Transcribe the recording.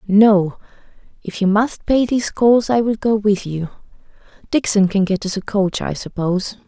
No. If you must pay these calls, I will go with you. Dixon can get us a coach, I suppose.